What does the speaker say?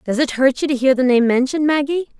Does it hurt you to hear the name mentioned, Maggie?